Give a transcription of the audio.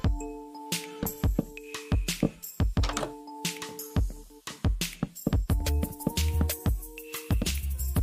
(no speech)